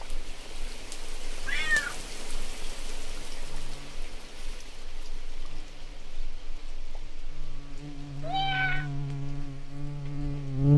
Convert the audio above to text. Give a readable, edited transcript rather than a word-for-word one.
(no speech)